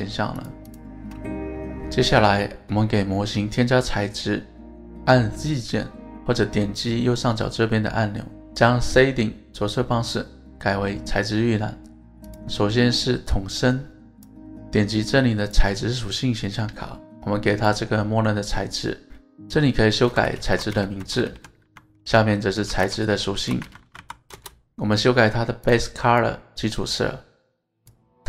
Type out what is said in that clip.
现象了。接下来我们给模型添加材质，按 Z 键或者点击右上角这边的按钮，将 Shading 着色方式改为材质预览。首先是筒深，点击这里的材质属性显像卡，我们给它这个默认的材质，这里可以修改材质的名字。下面则是材质的属性，我们修改它的 Base Color 基础色，